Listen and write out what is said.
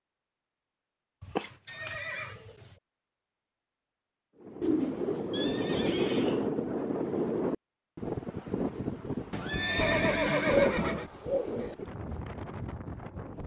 (no speech)